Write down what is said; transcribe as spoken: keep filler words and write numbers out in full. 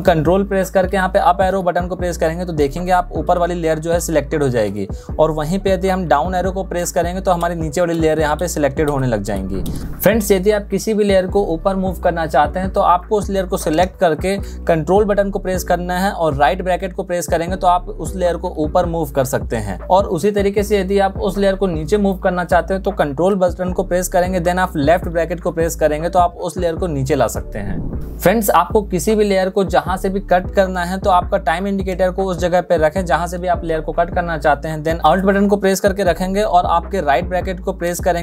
Control press करके यहाँ पे अप एरो बटन को प्रेस करेंगे तो देखेंगे आप ऊपर वाली लेयर जो है सिलेक्टेड हो जाएगी, और वहीं पे यदि हम डाउन एरो को प्रेस करेंगे तो हमारी नीचे वाली लेयर यहाँ पे सिलेक्टेड होने लग जाएंगी। फ्रेंड्स, यदि आप किसी भी लेयर को ऊपर मूव करना चाहते हैं तो आपको उस लेयर को सिलेक्ट करके कंट्रोल बटन को प्रेस करना है और राइट ब्रैकेट को प्रेस करेंगे तो आप उस लेयर को ऊपर मूव कर सकते हैं। और उसी तरीके से यदि आप उस लेयर को नीचे मूव करना चाहते हैं तो कंट्रोल बटन को प्रेस करेंगे, देन आप लेफ्ट ब्रैकेट को प्रेस करेंगे तो आप उस लेयर को नीचे ला सकते हैं। फ्रेंड्स, आपको किसी भी लेयर को जहां से भी कट करना है तो आपका टाइम इंडिकेटर को उस जगह पे रखें जहां से भी आप लेयर को कट करना चाहते हैं, देन अल्ट बटन को प्रेस करके रखेंगे और आपके राइट ब्रैकेट को प्रेस करेंगे